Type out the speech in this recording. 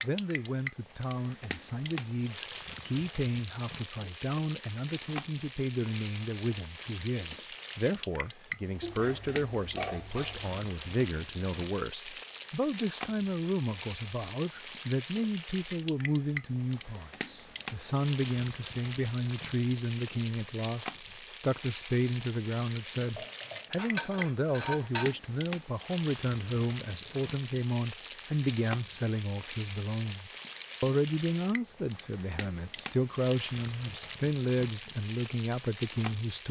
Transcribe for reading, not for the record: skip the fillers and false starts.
Then they went to town and signed the deeds, he paying half the price down and undertaking to pay the remainder within 2 years. Therefore, giving spurs to their horses, they pushed on with vigor to know the worst. About this time a rumor got about that many people were moving to new parts. The sun began to sink behind the trees, and the king at last stuck the spade into the ground and said, having found out all he wished to know, Pahom returned home as autumn came on and began selling off his belongings. "Already been answered," said the hermit, still crouching on his thin legs and looking up at the king, who stood